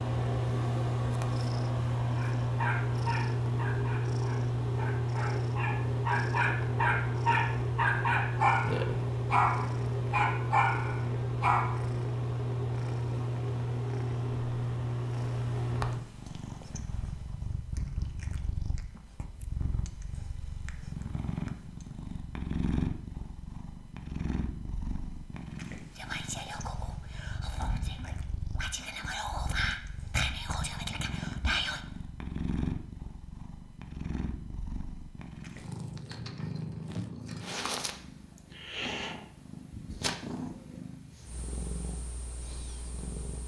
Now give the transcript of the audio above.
(no speech)